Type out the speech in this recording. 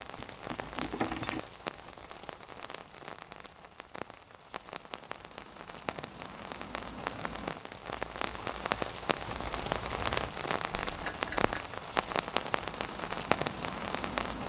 (no speech)